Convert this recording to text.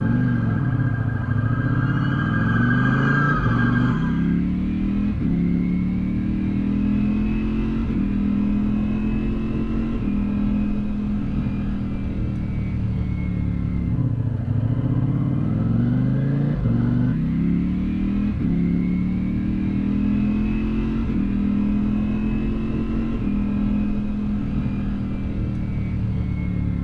(no speech)